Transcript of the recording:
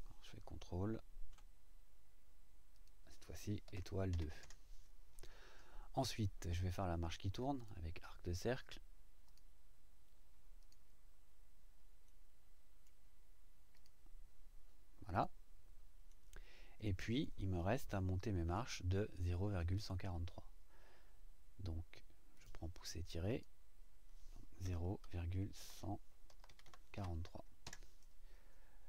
je fais CTRL, cette fois-ci étoile 2. Ensuite je vais faire la marche qui tourne avec arc de cercle. Voilà. Et puis il me reste à monter mes marches de 0,143. Donc je prends pousser tirer 0,143.